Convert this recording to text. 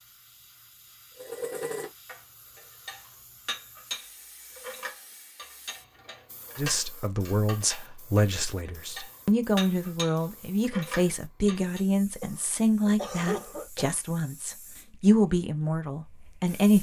Of the world's legislators. When you go into the world, if you can face a big audience and sing like that just once, you will be immortal, and anything